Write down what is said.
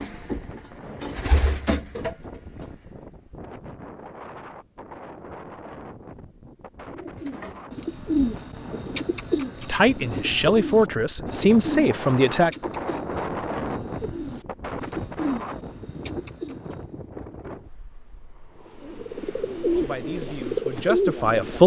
Tight in his shelly fortress, seems safe from the attack. By these views would justify a full